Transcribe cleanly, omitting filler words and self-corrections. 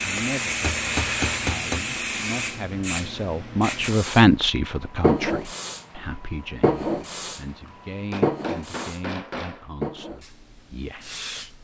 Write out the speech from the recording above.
Not having myself much of a fancy for the country, Happy Jane, and again I answered yes.